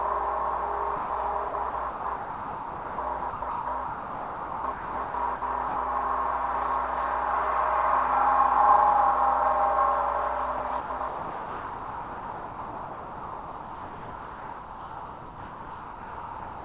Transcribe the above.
(no speech)